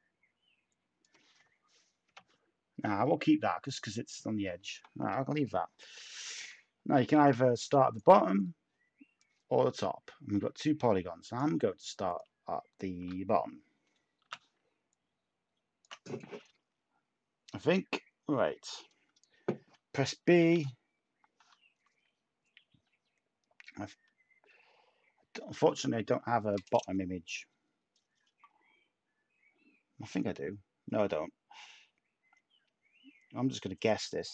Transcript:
Now I will keep that because it's on the edge. I'll leave that. Now you can either start at the bottom or the top. And we've got 2 polygons. So I'm going to start at the bottom. I think. Right. Press B. Unfortunately, I don't have a bottom image. I think I do. No, I don't. I'm just going to guess this.